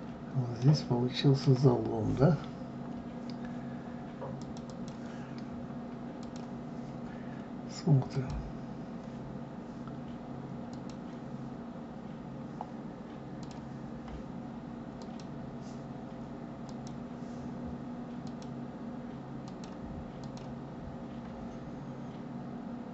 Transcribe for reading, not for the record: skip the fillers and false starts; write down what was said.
Здесь получился залом, да? Смотрим.